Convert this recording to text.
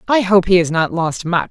I hope he has not lost much.